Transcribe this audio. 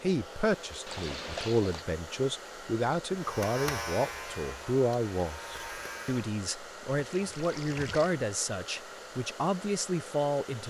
He purchased me at all adventures without inquiring what or who I was. Duties, or at least what we regard as such, which obviously fall into